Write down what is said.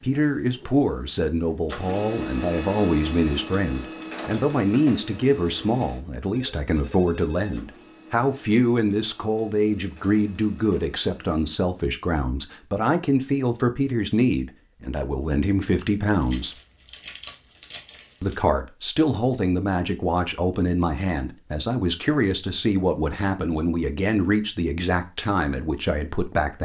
"Peter is poor," said noble Paul, "And I have always been his friend; And though my means to give are small, At least I can afford to lend. How few in this cold age of greed Do good except on selfish grounds! But I can feel for Peter's need, And I will lend him £50." The cart, still holding the magic watch open in my hand, as I was curious to see what would happen when we again reached the exact time at which I had put back that